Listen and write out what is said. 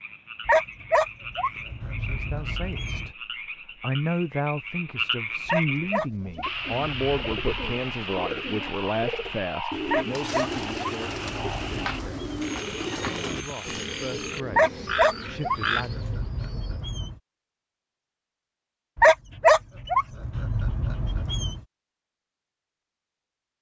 As thou sayest, I know thou thinkest of soon leaving me. On board were put cans of water, which were lashed fast. No breaches escaped. Rock at first brace, shifted ladder.